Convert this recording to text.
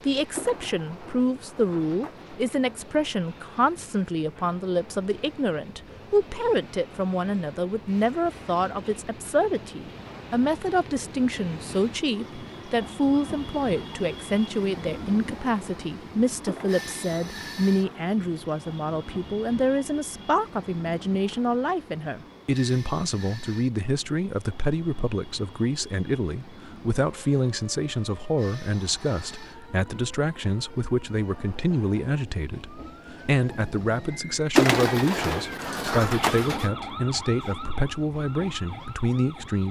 The exception proves the rule is an expression constantly upon the lips of the ignorant, who parrot it from one another with never a thought of its absurdity, a method of distinction so cheap that fools employ it to accentuate their incapacity. Mr. Phillips said Minnie Andrews was a model pupil, and there isn't a spark of imagination or life in her. It is impossible to read the history of the petty republics of Greece and Italy without feeling sensations of horror and disgust at the distractions with which they were continually agitated, and at the rapid succession of revolutions by which they were kept in a state of perpetual vibration between the extremes